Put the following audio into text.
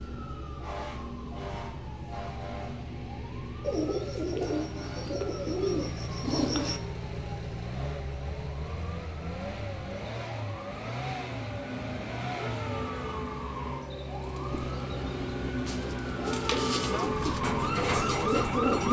(no speech)